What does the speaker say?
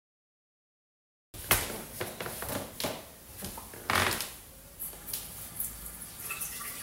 (no speech)